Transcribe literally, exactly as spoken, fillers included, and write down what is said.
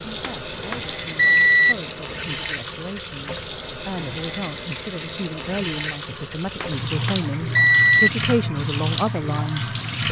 Yes, I agree. I'm encouraged by the computer operations. And as a result, instead of receiving early in life a systematic need for assignments, the education was along other lines.